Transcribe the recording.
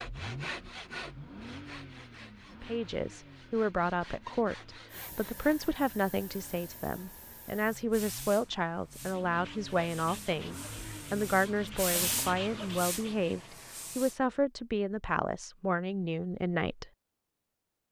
pages who were brought up at court, but the prince would have nothing to say to them, and as he was a spoilt child and allowed his way in all things, and the gardener's boy was quiet and well behaved, he was suffered to be in the palace morning, noon, and night.